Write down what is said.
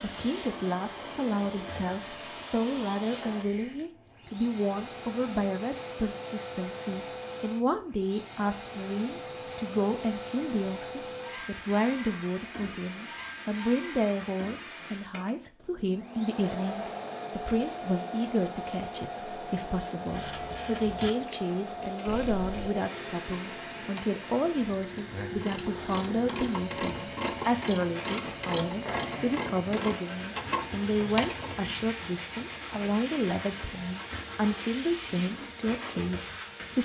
A king at last allowed himself, though rather unwillingly, to be won over by Red's persistency, and one day asked Ring to go and kill the oxen that were in the wood for him, and bring their horns and hides to him in the evening. The Prince was eager to catch it, if possible, so they gave chase and rode on without stopping, until all the horses began to founder beneath them. After a little, however, they recovered again, and they went a short distance along the level plain until they came to a cave.